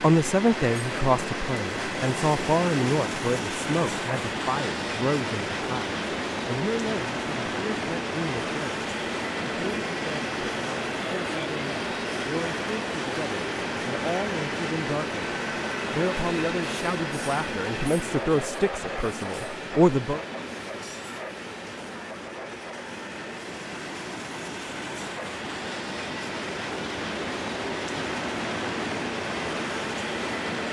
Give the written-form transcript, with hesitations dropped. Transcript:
On the seventh day he crossed the plain, and saw far in the north where the smoke as of fire rose into the clouds. And here and there he went through the plain. They were encamped together, and all answered in darkness. Thereupon the others shouted with laughter, and commenced to throw sticks at Percival, or the boat.